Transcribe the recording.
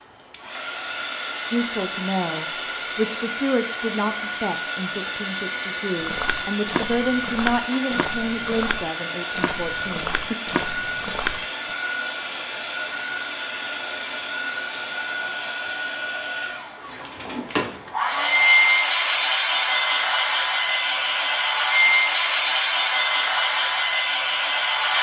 Useful to know, which the Stuarts did not suspect in 1662, and which the Bourbons did not even obtain a glimpse of in 1814.